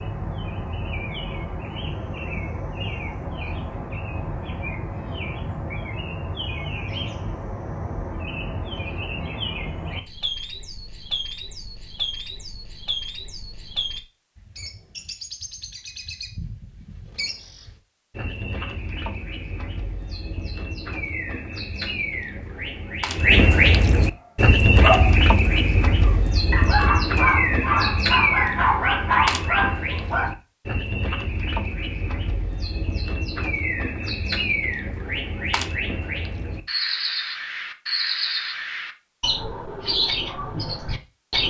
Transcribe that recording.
(no speech)